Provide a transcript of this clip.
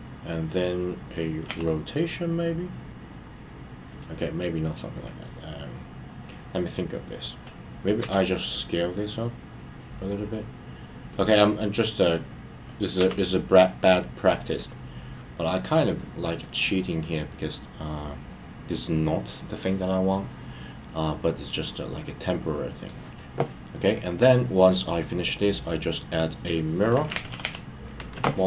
and then a rotation maybe. Okay, maybe not something like that. Let me think of this. Maybe I just scale this up a little bit. Okay, I'm just this is a bad practice, but I kind of like cheating here because this is not the thing that I want, but it's just like a temporary thing. Okay, and then once I finish this, I just add a mirror.